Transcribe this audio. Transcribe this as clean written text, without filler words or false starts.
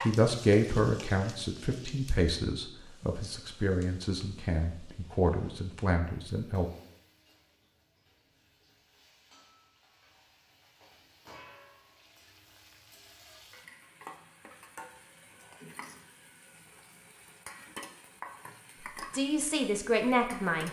He thus gave her accounts at 15 paces of his experiences in camp, in quarters, in Flanders, and elsewhere. Do you see this great neck of mine?